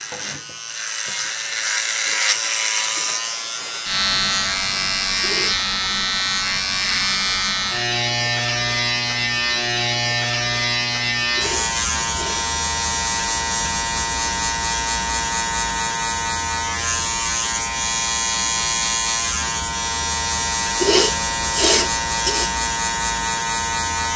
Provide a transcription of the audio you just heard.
(no speech)